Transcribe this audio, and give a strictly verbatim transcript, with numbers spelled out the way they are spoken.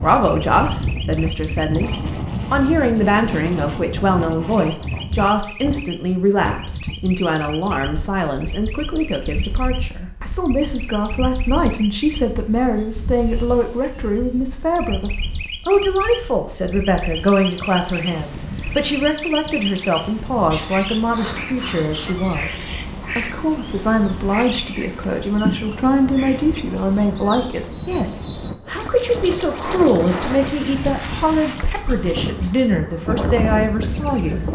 "Bravo, Jos!" said Mister Sedley. On hearing the bantering of which well known voice, Jos instantly relapsed into an alarmed silence, and quickly took his departure. "I saw Missus Garth last night, and she said that Mary was staying at Lowick Rectory with Miss Fairbrother." "Oh, delightful!" said Rebecca, going to clap her hands. But she recollected herself and paused, like a modest creature as she was. "Of course, if I am obliged to be a clergyman, I shall try and do my duty, though I mayn't like it." "Yes. How could you be so cruel as to make me eat that horrid pepper dish at dinner the first day I ever saw you?